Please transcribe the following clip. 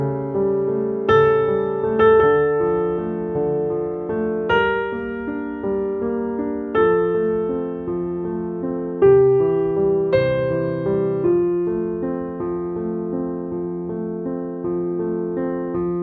(no speech)